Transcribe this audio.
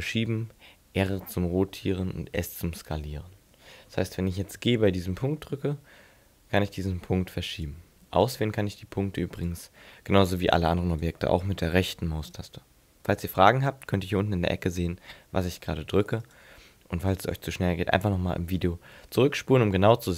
Schieben, R zum Rotieren und S zum Skalieren. Das heißt, wenn ich jetzt G bei diesem Punkt drücke, kann ich diesen Punkt verschieben. Auswählen kann ich die Punkte übrigens genauso wie alle anderen Objekte, auch mit der rechten Maustaste. Falls ihr Fragen habt, könnt ihr hier unten in der Ecke sehen, was ich gerade drücke. Und falls es euch zu schnell geht, einfach nochmal im Video zurückspulen, um genau zu